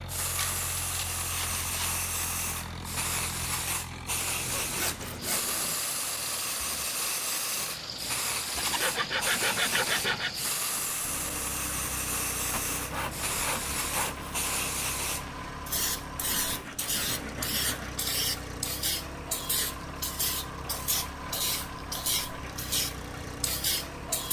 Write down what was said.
(no speech)